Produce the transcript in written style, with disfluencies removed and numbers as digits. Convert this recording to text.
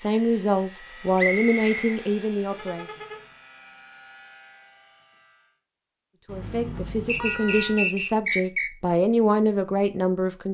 same result while eliminating even the operator. To affect the physical condition of the subject by any one of a great number of conditions.